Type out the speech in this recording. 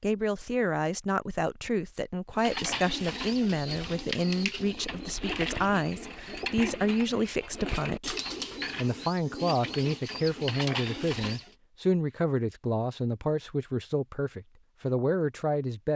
Gabriel theorized, not without truth, that in quiet discussion of any matter within reach of the speaker's eyes, these are usually fixed upon it. And the fine cloth beneath the careful hands of the prisoner soon recovered its gloss and the parts which were still perfect, for the wearer tried his best